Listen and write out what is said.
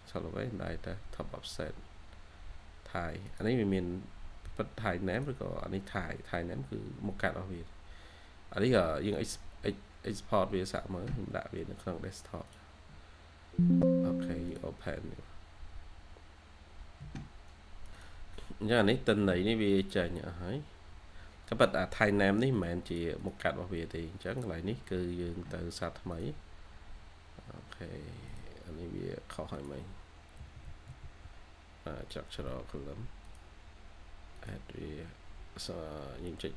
sau đó đại ta thập upset thải anh ấy mình bật thải ném rồi có anh ấy thải ném cứ một card ở việt anh ấy ở những export về xã mới đã về được trong desktop ok open nha anh ấy tin này đi về trời nhở hỡi các bạn thải ném ní mà anh chỉ một card ở việt thì chắc lại ní cứ dừng từ sát mấy ok anh ấy về khó hỏi mấy chắc cho đó lắm những